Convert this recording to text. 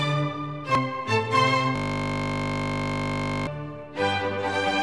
(no speech)